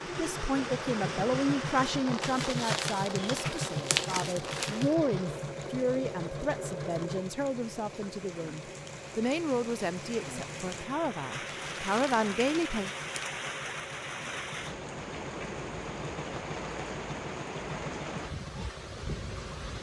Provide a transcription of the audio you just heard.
At this point there came a bellowing and crashing and tramping outside, and Miss Priscilla's father, roaring with fury and threats of vengeance, hurled himself into the room. The main road was empty except for a caravan. The caravan gaily paid.